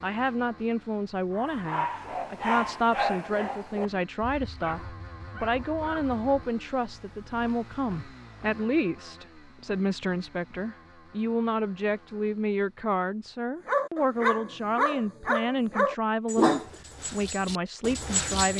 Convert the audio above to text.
I have not the influence I want to have. I cannot stop some dreadful things I try to stop, but I go on in the hope and trust that the time will come. At least, said Mr. Inspector, you will not object to leave me your card, sir? Work a little, Charlie, and plan and contrive a little. Wake out of my sleep contriving